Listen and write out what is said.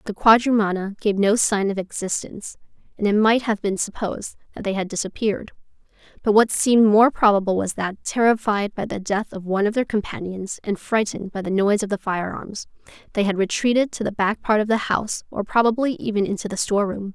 The quadrumana gave no sign of existence, and it might have been supposed that they had disappeared. But what seemed more probable was that, terrified by the death of one of their companions and frightened by the noise of the firearms, they had retreated to the back part of the house or probably even into the storeroom.